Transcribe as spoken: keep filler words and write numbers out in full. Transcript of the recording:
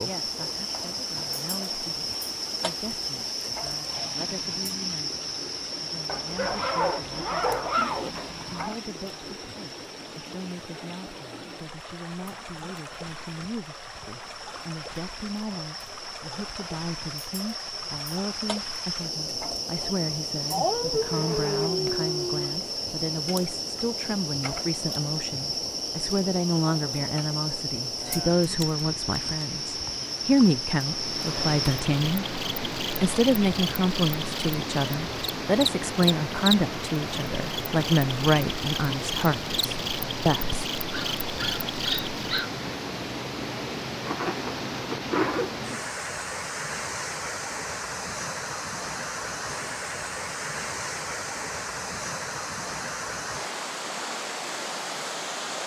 Yes, but that's everything. Now it's the destiny. Let us be united. Now the truth is to hold the book to place. The filmmakers now so that you will not be later trying to maneuver and if death be my lot, I hope to die for the king, our loyalty, and for him. I swear, he said, with a calm brow and kindly glance, but in a voice still trembling with recent emotion. I swear that I no longer bear animosity to those who were once my friends. Hear me, Count, replied D'Artagnan. Instead of making compliments to each other, let us explain our conduct to each other, like men of right and honest hearts. Thefts.